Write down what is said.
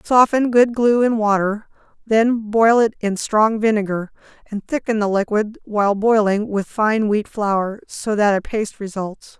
Soften good glue in water, then boil it in strong vinegar, and thicken the liquid while boiling with fine wheat flour so that a paste results.